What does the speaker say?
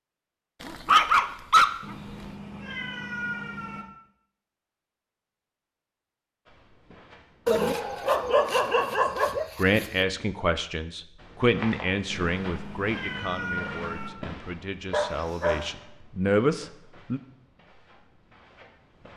Grant asking questions, Quentin answering with great economy of words and prodigious salivation. Nervous?